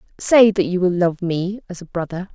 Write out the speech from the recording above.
Say that you will love me as a brother.